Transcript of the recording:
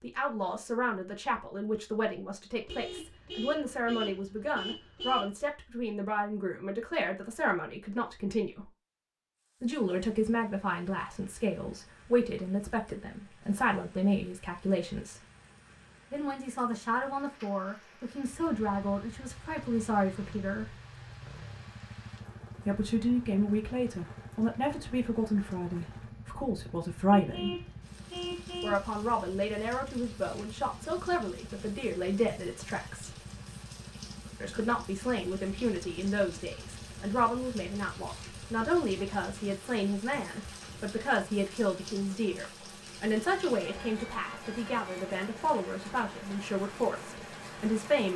The outlaws surrounded the chapel in which the wedding was to take place, and when the ceremony was begun, Robin stepped between the bride and groom and declared that the ceremony could not continue. The jeweler took his magnifying glass and scales, waited and inspected them, and silently made his calculations. Then Wendy saw the shadow on the floor, looking so draggled that she was frightfully sorry for Peter. The opportunity came a week later, on that never-to-be-forgotten Friday. Of course it was a Friday. Whereupon Robin laid an arrow to his bow and shot so cleverly that the deer lay dead in its tracks. Critters could not be slain with impunity in those days, and Robin was made an outlaw, not only because he had slain his man, but because he had killed the king's deer. And in such a way it came to pass that he gathered a band of followers about him in Sherwood Forest, and his fame